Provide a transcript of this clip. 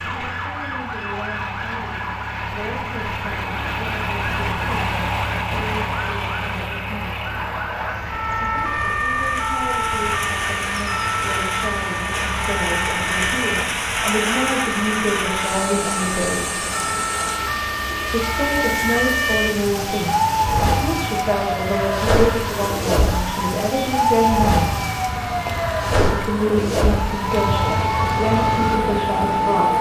Despite the snow falling all things, she felt that the Lord was able to run her and she was everything going on. The community came to Goshen, the empty of the child of God.